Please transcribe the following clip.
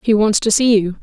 He wants to see you.